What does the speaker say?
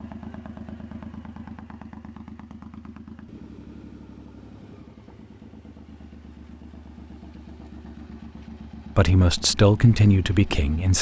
But he must still continue to be king in